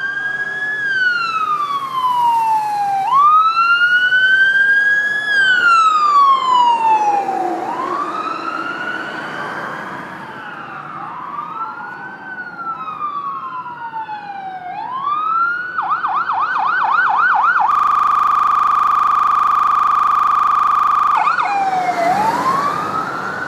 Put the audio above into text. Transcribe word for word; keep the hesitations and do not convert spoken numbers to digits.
(no speech)